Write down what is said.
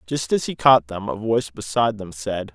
Just as he caught them, a voice beside them said,